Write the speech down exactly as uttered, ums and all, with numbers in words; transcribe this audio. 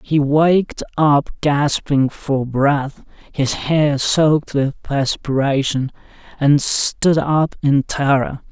He waked up gasping for breath, his hair soaked with perspiration, and stood up in terror.